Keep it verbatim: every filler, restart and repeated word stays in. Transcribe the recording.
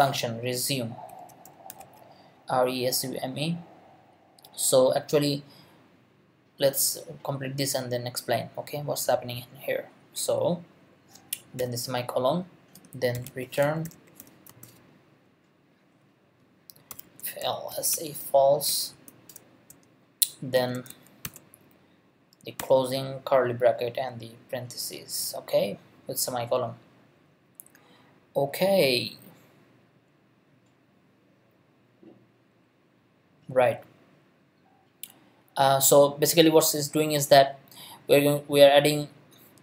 function resume, R E S U M E. So actually let's complete this and then explain okay what's happening here. So then this is my colon, then return L S A false, then the closing curly bracket and the parentheses okay with semicolon. Okay, right. Uh, so basically what it's doing is that we're going, we are adding